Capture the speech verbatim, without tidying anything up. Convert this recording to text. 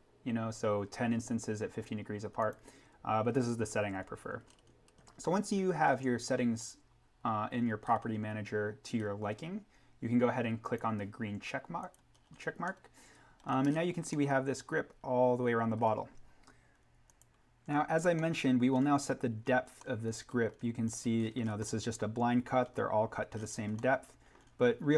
you know, so ten instances at fifteen degrees apart. Uh, but this is the setting I prefer. So once you have your settings uh, in your property manager to your liking, you can go ahead and click on the green check mark. Check mark. Um, and now you can see we have this grip all the way around the bottle. Now, as I mentioned, we will now set the depth of this grip. You can see, you know, this is just a blind cut. They're all cut to the same depth. But really